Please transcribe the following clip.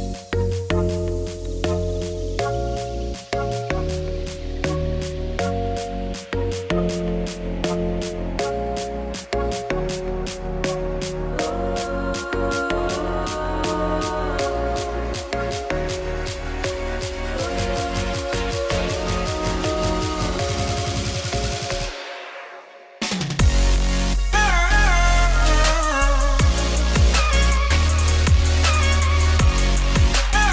(no speech)